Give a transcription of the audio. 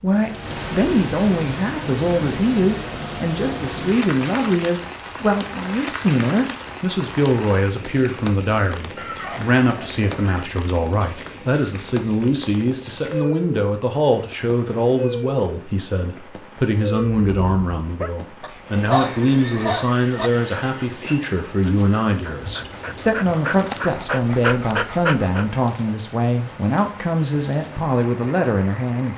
Why, then he's only half as old as he is, and just as sweet and lovely as, well, you've seen her." Mrs. Gilroy has appeared from the diary. Ran up to see if the master was all right. "That is the signal Lucy used to set in the window at the Hall to show that all was well," he said, putting his unwounded arm round the girl. "And now it gleams as a sign that there is a happy future for you and I, dearest." Sitting on the front steps one day about sundown talking this way, when out comes his Aunt Polly with a letter in her hand